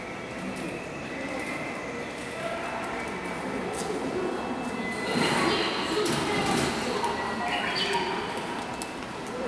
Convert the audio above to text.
(no speech)